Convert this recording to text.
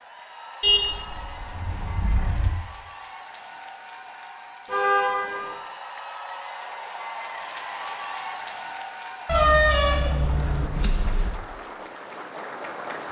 (no speech)